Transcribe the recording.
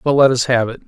but let us have it.